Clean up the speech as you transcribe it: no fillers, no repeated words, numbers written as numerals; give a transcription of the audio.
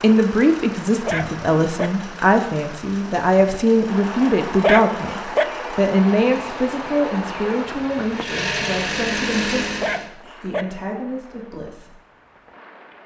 In the brief existence of Ellison, I fancy that I have seen refuted the dogma that in man's physical and spiritual nature lies sensitive principle, the antagonist of bliss.